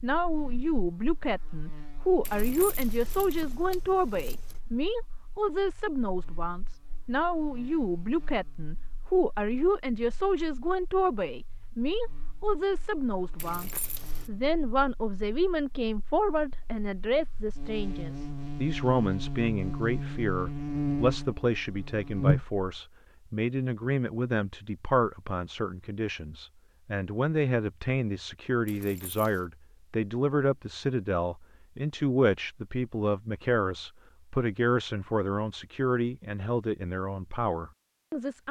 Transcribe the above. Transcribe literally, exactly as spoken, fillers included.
Now you, Blue Captain, who are you and your soldiers going to obey? Me or the sub-nosed ones? Now you, Blue Captain, who are you and your soldiers going to obey? Me or the sub-nosed ones? Then one of the women came forward and addressed the strangers. These Romans, being in great fear, lest the place should be taken by force, made an agreement with them to depart upon certain conditions. And when they had obtained the security they desired, they delivered up the citadel, into which the people of Machaerus put a garrison for their own security and held it in their own power. This